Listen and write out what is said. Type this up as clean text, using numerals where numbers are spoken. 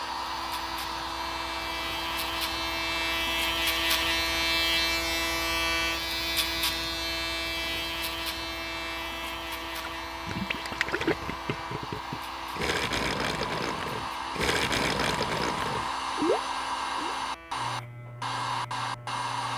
(no speech)